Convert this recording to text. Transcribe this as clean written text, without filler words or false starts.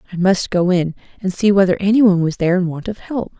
I must go in and see whether anyone was there in want of help.